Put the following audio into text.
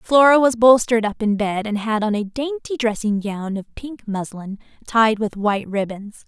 Flora was bolstered up in bed and had on a dainty dressing gown of pink muslin tied with white ribbons.